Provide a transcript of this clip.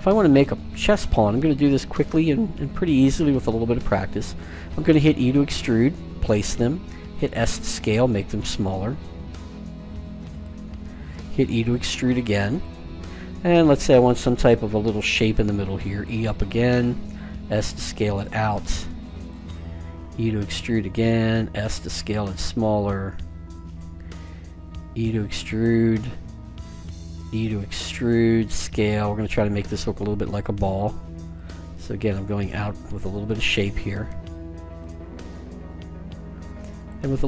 If I want to make a chess pawn, I'm going to do this quickly and pretty easily with a little bit of practice. I'm going to hit E to extrude, place them, hit S to scale, make them smaller. Hit E to extrude again. And let's say I want some type of a little shape in the middle here. E up again, S to scale it out. E to extrude again, S to scale it smaller. E to extrude. E to extrude, scale. We're going to try to make this look a little bit like a ball. So again, I'm going out with a little bit of shape here. And with a